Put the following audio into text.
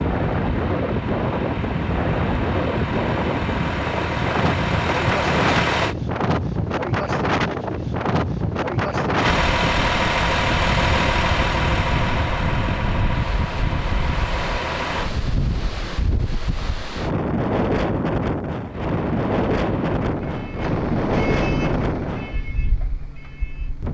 (no speech)